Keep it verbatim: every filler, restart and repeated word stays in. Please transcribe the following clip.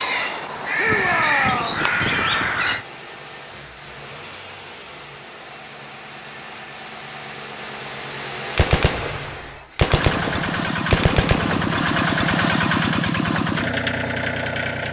(no speech)